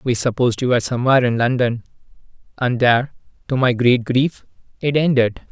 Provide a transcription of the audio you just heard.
We supposed you were somewhere in London. And there, to my great grief, it ended.